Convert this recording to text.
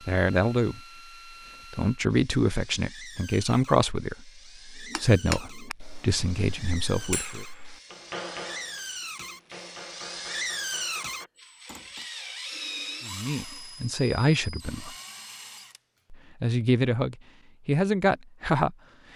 There, that'll do. Don't you be too affectionate, in case I'm cross with you, said Noah, disengaging himself with fruit. Me, and say I should have been. As he gave it a hug, he hasn't got, haha,